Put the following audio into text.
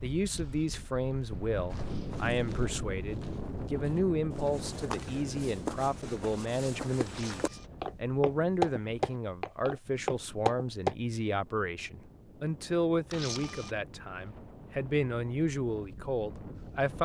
The use of these frames will, I am persuaded, give a new impulse to the easy and profitable management of bees, and will render the making of artificial swarms an easy operation. Until within a week of that time had been unusually cold, I found